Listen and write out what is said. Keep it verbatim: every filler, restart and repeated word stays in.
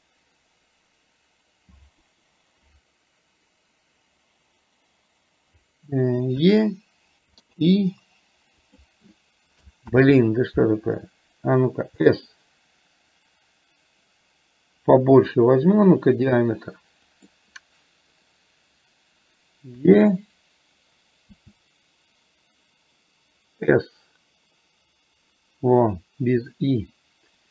Е и, блин, да что такое? А ну-ка, S. Побольше возьму, ну-ка, диаметр. Е, С. О, без И.